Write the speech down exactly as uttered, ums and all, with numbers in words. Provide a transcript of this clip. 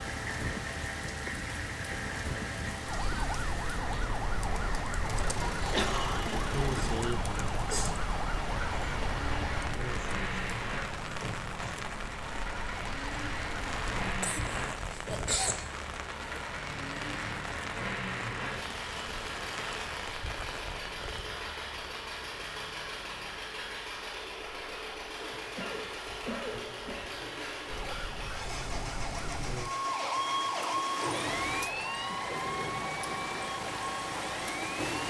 (no speech)